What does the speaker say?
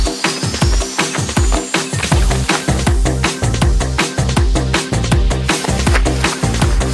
(no speech)